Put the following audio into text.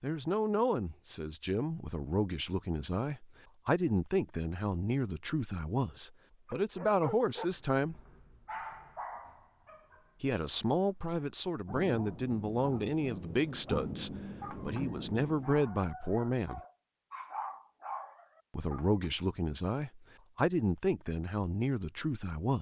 "There's no knowing," says Jim, with a roguish look in his eye. I didn't think then how near the truth I was. "But it's about a horse this time. He had a small private sort of brand that didn't belong to any of the big studs, but he was never bred by a poor man." With a roguish look in his eye, I didn't think then how near the truth I was.